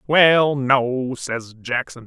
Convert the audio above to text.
"Well, no," says Jackson.